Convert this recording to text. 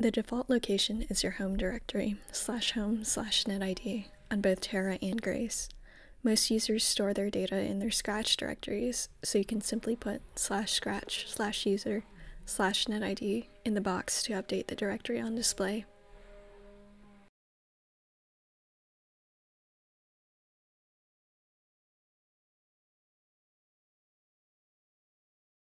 The default location is your home directory, /home/netid, on both Terra and Grace. Most users store their data in their Scratch directories, so you can simply put /scratch/user/netid in the box to update the directory on display.